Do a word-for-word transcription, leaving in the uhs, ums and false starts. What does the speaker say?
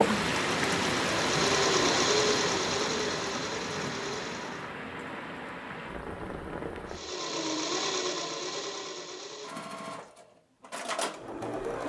(no speech)